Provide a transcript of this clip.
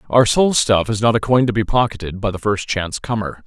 Our soul stuff is not a coin to be pocketed by the first chance comer.